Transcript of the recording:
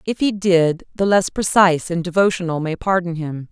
If he did, the less precise and devotional may pardon him.